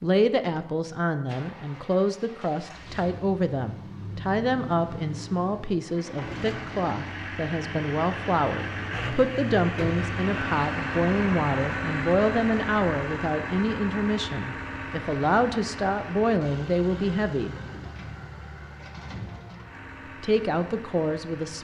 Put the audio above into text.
Lay the apples on them and close the crust tight over them. Tie them up in small pieces of thick cloth that has been well floured. Put the dumplings in a pot of boiling water and boil them an hour without any intermission. If allowed to stop boiling, they will be heavy. Take out the cores with a